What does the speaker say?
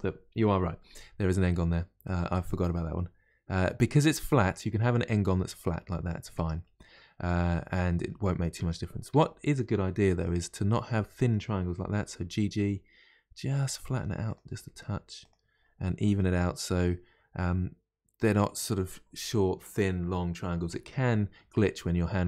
But you are right. There is an Engon there. I forgot about that one. Because it's flat, you can have an Engon that's flat like that. It's fine. And it won't make too much difference. What is a good idea, though, is to not have thin triangles like that. So GG, just flatten it out just a touch and even it out so they're not sort of short, thin, long triangles. It can glitch when your hand